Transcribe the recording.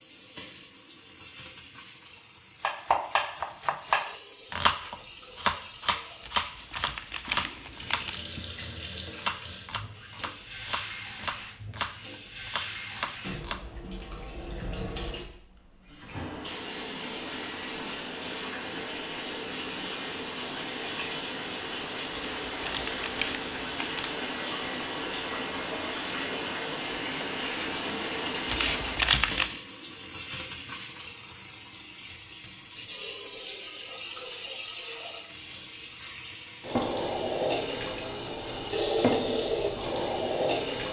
(no speech)